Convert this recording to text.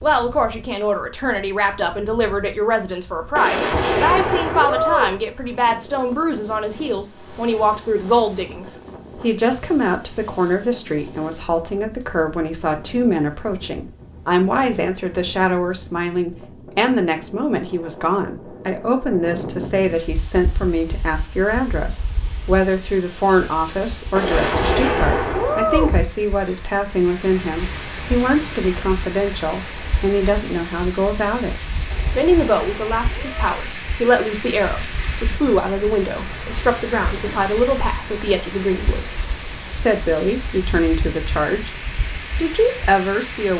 Well, of course, you can't order eternity wrapped up and delivered at your residence for a price, but I've seen Father Time get pretty bad stone bruises on his heels when he walks through the gold diggings. He had just come out to the corner of the street and was halting at the curb when he saw 2 men approaching. "I'm wise," answered the shadower, smiling, and the next moment he was gone. "I opened this to say that he sent for me to ask your address, whether through the Foreign Office or direct to Stuttgart. I think I see what is passing within him. He wants to be confidential, and he doesn't know how to go about it." Bending the bow with the last of his power, he let loose the arrow, which flew out of the window and struck the ground beside a little path at the edge of the greenwood. Said Billy, returning to the charge, "Did you ever see a